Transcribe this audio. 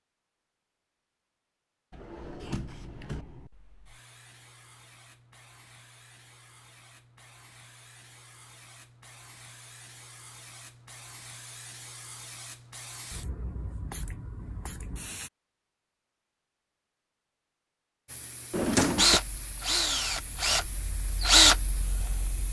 (no speech)